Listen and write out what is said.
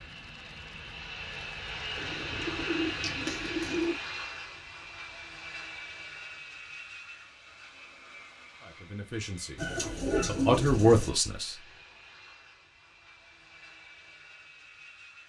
Of inefficiency, of utter worthlessness.